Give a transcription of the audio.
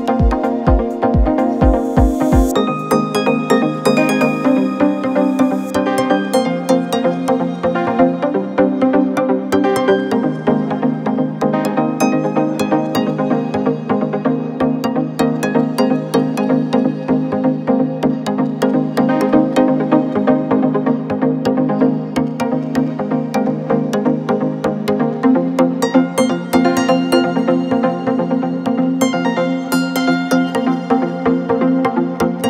(no speech)